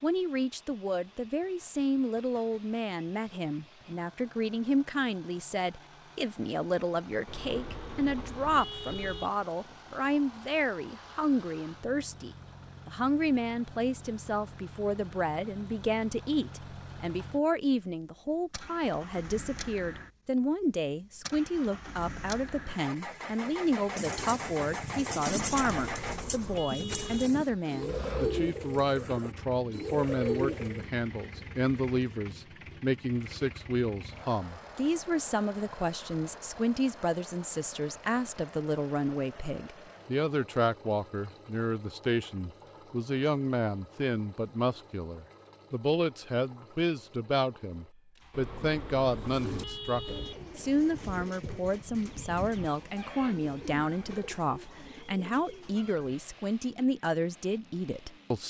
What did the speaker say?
When he reached the wood, the very same little old man met him, and after greeting him kindly, said, "Give me a little of your cake, and a drop from your bottle, for I am very hungry and thirsty." The hungry man placed himself before the bread and began to eat, and before evening the whole pile had disappeared. Then one day Squinty looked up out of the pen, and leaning over the top board, he saw the farmer, the boy, and another man. The chief arrived on a trolley, 4 men working the handles and the levers, making the 6 wheels hum. These were some of the questions Squinty's brothers and sisters asked of the little runaway pig. The other track walker, nearer the station, was a young man, thin but muscular. The bullets had whizzed about him, but thank God none had struck him. Soon the farmer poured some sour milk and cornmeal down into the trough, and how eagerly Squinty and the others did eat it.